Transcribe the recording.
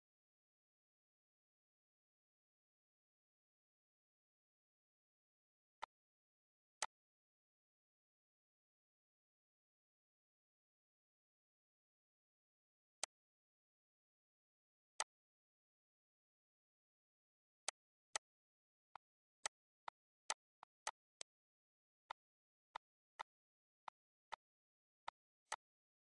(no speech)